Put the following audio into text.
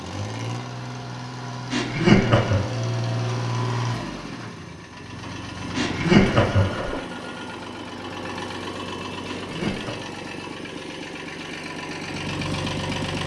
(no speech)